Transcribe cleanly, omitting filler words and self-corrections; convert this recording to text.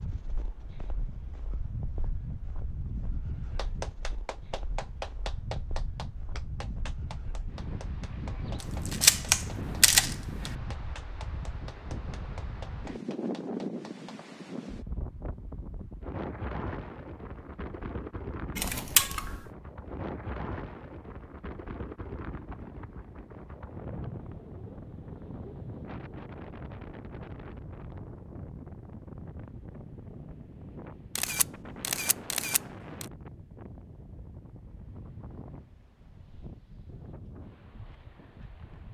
(no speech)